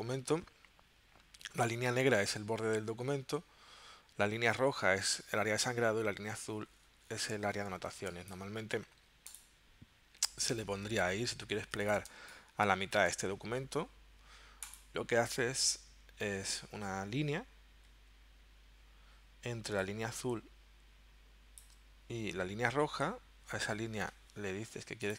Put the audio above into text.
documento. La línea negra es el borde del documento, la línea roja es el área de sangrado y la línea azul es el área de anotaciones. Normalmente se le pondría ahí, si tú quieres plegar a la mitad este documento, lo que haces es una línea entre la línea azul y la línea roja. A esa línea le dices que quieres